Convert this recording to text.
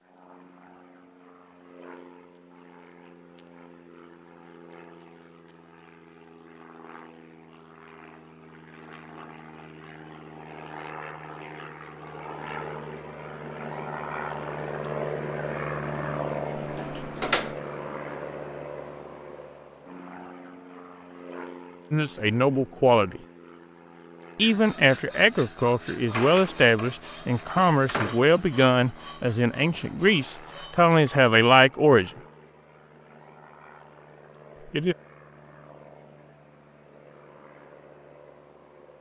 Is a noble quality. Even after agriculture is well established and commerce is well begun, as in ancient Greece, colonies have a like origin.